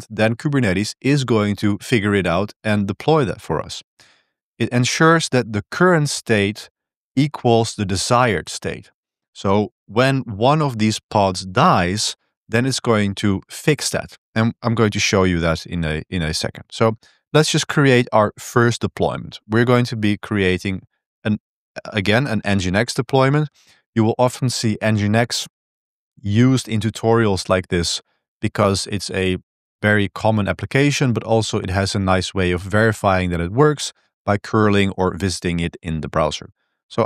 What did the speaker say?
then Kubernetes is going to figure it out and deploy that for us. It ensures that the current state equals the desired state. So when one of these pods dies, then it's going to fix that. And I'm going to show you that in a second. So let's just create our first deployment. We're going to be creating an Nginx deployment. You will often see Nginx used in tutorials like this because it's a very common application, but also it has a nice way of verifying that it works by curling or visiting it in the browser. So